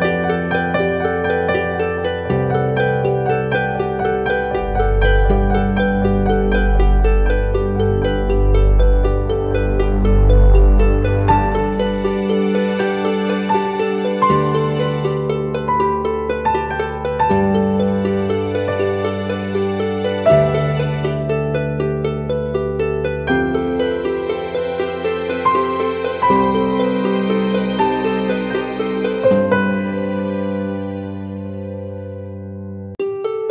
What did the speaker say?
(no speech)